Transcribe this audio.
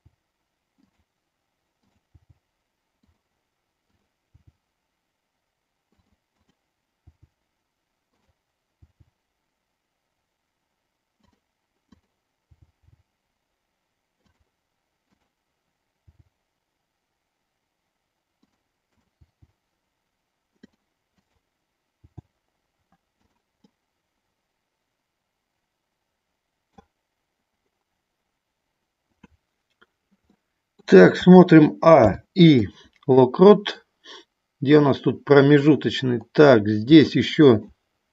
Так, смотрим А и локрот. Где у нас тут промежуточный? Так, здесь еще